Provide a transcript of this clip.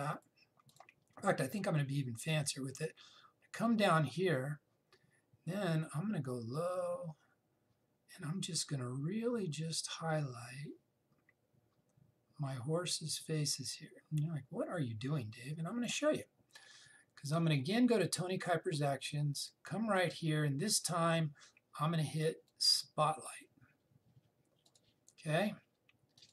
that. In fact, I think I'm going to be even fancier with it. Come down here, then I'm going to go low, and I'm just going to really just highlight my horse's faces here. And you're like, what are you doing, Dave? And I'm going to show you. Because I'm going to again go to Tony Kuiper's Actions, come right here, and this time I'm going to hit Spotlight. Okay?